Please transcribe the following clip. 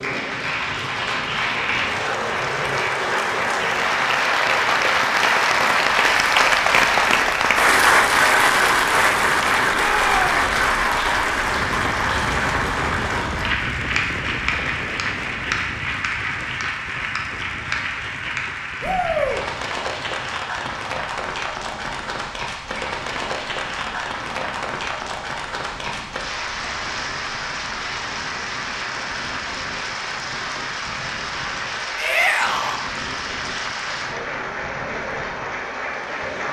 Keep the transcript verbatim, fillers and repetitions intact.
(no speech)